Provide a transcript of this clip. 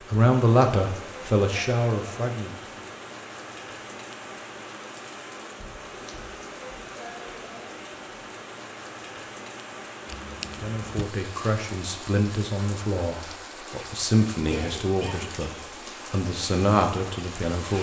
Around the latter fell a shower of fragments. The pianoforte crashes splinters on the floor, but the symphony is to orchestra, and the sonata to the pianoforte.